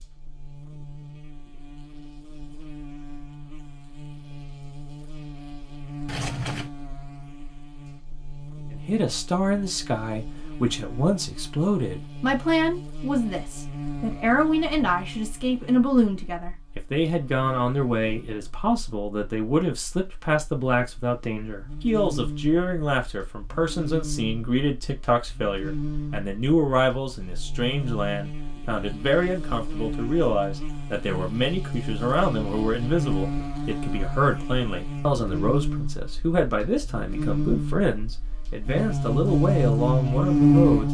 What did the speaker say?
Hit a star in the sky, which at once exploded. My plan was this, that Arowena and I should escape in a balloon together. If they had gone on their way, it is possible that they would have slipped past the blacks without danger. Peals of jeering laughter from persons unseen greeted Tik-Tok's failure, and the new arrivals in this strange land found it very uncomfortable to realize that there were many creatures around them who were invisible, yet could be heard plainly. Charles and the Rose Princess, who had by this time become good friends, advanced a little way along one of the roads